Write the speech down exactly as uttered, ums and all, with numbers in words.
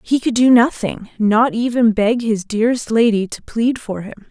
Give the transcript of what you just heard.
He could do nothing, not even beg his dearest lady to plead for him.